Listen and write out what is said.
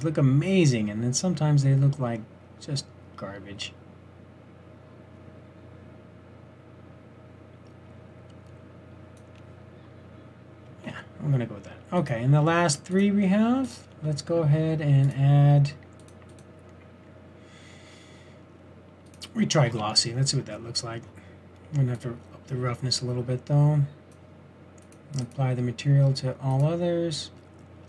look amazing, and then sometimes they look like just garbage. Yeah, I'm gonna go with that. Okay, and the last 3 we have, let's go ahead and add. We try glossy. Let's see what that looks like. I'm gonna have to up the roughness a little bit though. Apply the material to all others.